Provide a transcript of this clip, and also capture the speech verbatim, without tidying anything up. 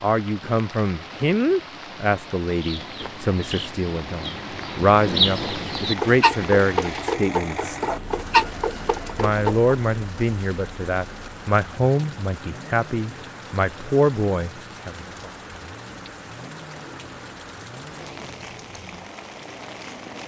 "Are you come from him?" asked the lady. So Mister Steele went on, rising up with a great severity of stateliness. "My lord might have been here but for that. My home might be happy. My poor boy